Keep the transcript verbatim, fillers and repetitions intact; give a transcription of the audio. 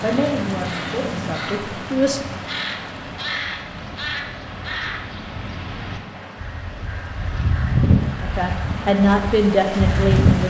Valérie Noisot s'affectueuse had not been definitely